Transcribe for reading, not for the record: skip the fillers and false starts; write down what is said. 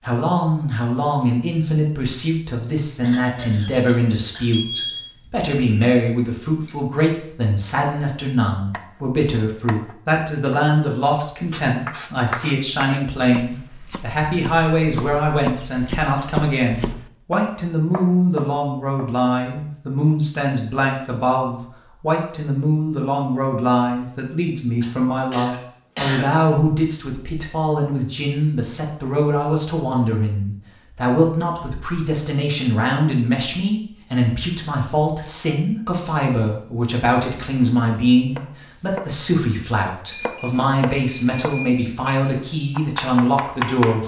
How long an infinite pursuit Of this and that endeavour and dispute? Better be merry with the fruitful grape Than sadden after none, or bitter fruit. That is the land of lost content, I see it shining plain, the happy highways where I went and cannot come again. White in the moon the long road lies, the moon stands blank above. White in the moon the long road lies, that leads me from my love. O thou who didst with pitfall and with gin beset the road I was to wander in, thou wilt not with predestination round enmesh me, and impute my fault to sin? Like a fibre which about it clings my being, let the Sufi flout of my base metal may be filed a key that shall unlock the door